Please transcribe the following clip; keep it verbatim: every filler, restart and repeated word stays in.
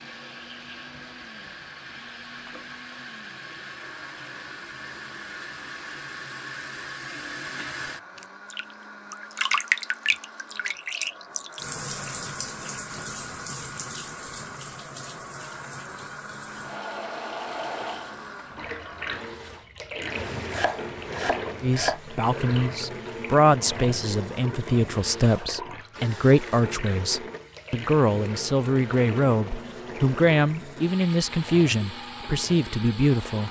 Balconies, broad spaces of amphitheatral steps, and great archways. A girl in a silvery grey robe, whom Graham, even in this confusion, perceived to be beautiful.